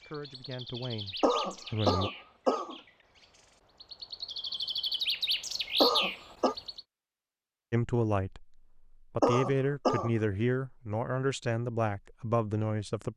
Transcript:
Courage began to wane. Came to a light, but the aviator could neither hear nor understand the black above the noise of the